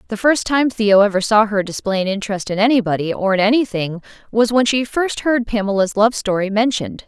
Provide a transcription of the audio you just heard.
The first time Theo ever saw her display an interest in anybody or in anything was when she first heard Pamela's love story mentioned.